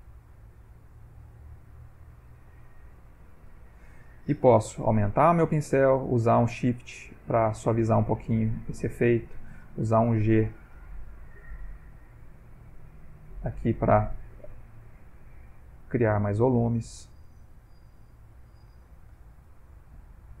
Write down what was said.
E posso aumentar o meu pincel, usar um Shift para suavizar um pouquinho esse efeito, usar um G aqui para criar mais volumes.